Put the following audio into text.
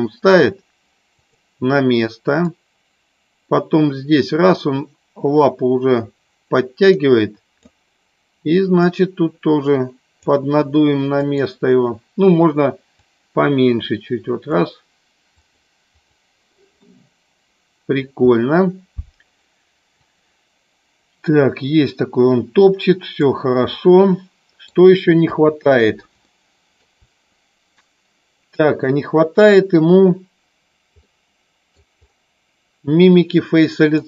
ставит на место. Потом здесь раз он лапу уже подтягивает. И значит тут тоже поднадуем на место его. Ну, можно поменьше чуть. Вот раз. Прикольно. Так, есть такой, он топчет, все хорошо. Что еще не хватает? Так, а не хватает ему мимики фейса лица.